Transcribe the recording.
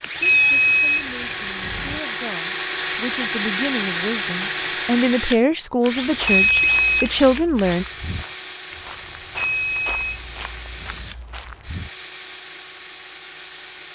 This discipline remains in the fear of God, which is the beginning of wisdom. And in the parish schools of the church, the children learn